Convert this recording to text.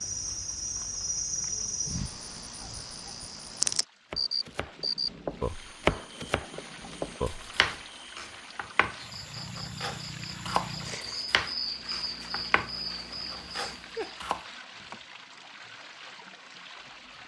(no speech)